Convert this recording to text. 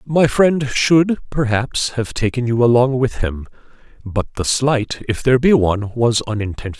My friend should, perhaps, have taken you along with him, but the slight, if there be one, was unintentional.